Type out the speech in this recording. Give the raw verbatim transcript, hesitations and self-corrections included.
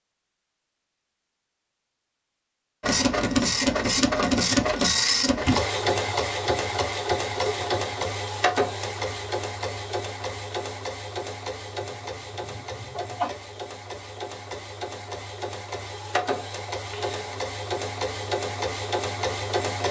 (no speech)